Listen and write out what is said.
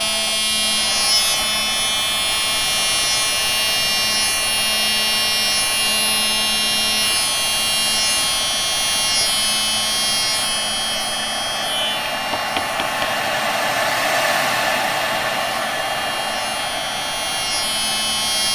(no speech)